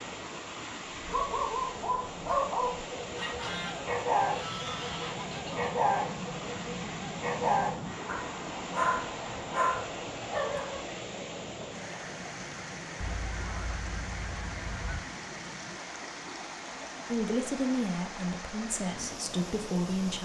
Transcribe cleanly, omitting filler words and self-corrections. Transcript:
And glistered in the air, and the princess stood before the enchanter.